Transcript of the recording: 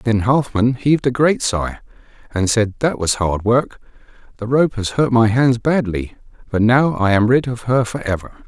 Then Halfman heaved a great sigh, and said, "That was hard work. The rope has hurt my hands badly, but now I am rid of her for ever."